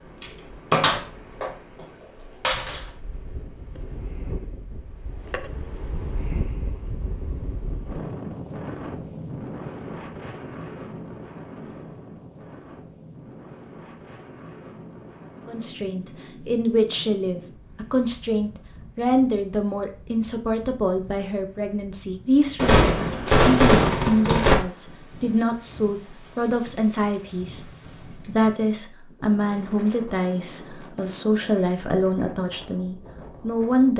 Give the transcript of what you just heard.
Constraint in which she lived, a constraint rendered the more insupportable by her pregnancy. These reasons, in themselves, did not soothe Rodolph's anxieties. That is a man whom the ties of social life alone attached to me. No one